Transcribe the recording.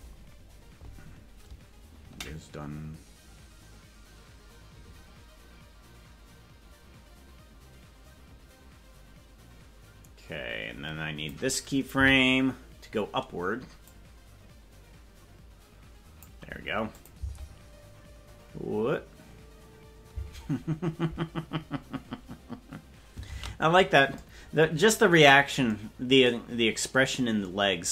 Is done. Okay, and then I need this keyframe to go upward. There we go. What? I like that. Just the reaction, the expression in the legs